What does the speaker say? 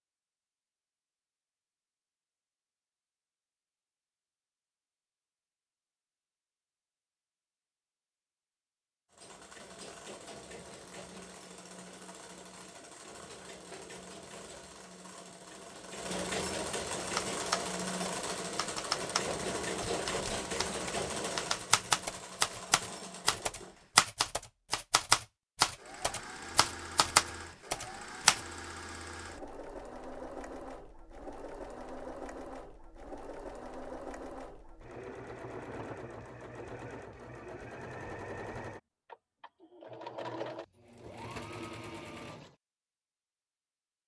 (no speech)